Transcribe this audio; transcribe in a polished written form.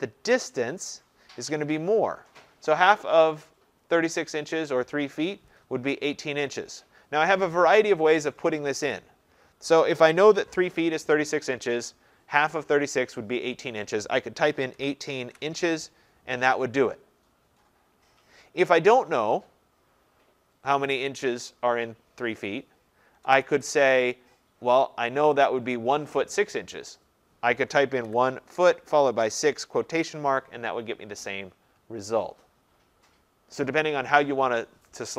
the distance is going to be more. So half of 36 inches or 3 feet would be 18 inches. Now I have a variety of ways of putting this in. So if I know that 3 feet is 36 inches, half of 36 would be 18 inches. I could type in 18 inches and that would do it. If I don't know how many inches are in 3 feet, I could say, well, I know that would be 1 foot 6 inches. I could type in 1 foot followed by 6 quotation mark and that would get me the same result. So depending on how you want to select